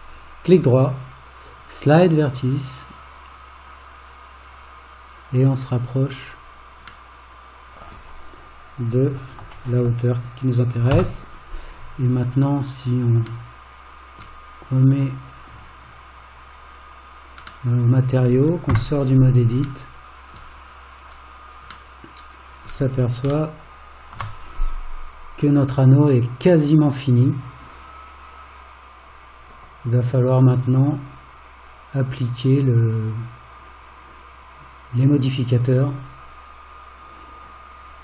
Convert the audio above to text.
Clic droit, slide vertice, et on se rapproche de la hauteur qui nous intéresse. Et maintenant, si on remet dans le matériau, qu'on sort du mode edit, on s'aperçoit que notre anneau est quasiment fini. Il va falloir maintenant appliquer les modificateurs